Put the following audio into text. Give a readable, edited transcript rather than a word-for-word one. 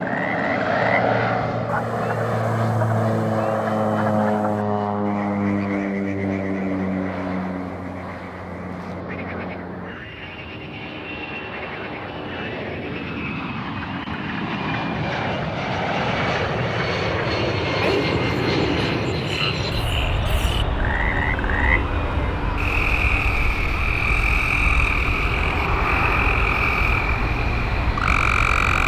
(no speech)